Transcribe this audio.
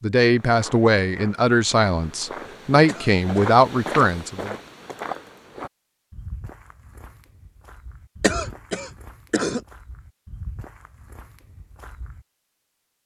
The day passed away in utter silence. Night came without recurrence.